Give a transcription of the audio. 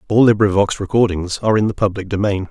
All LibriVox recordings are in the public domain.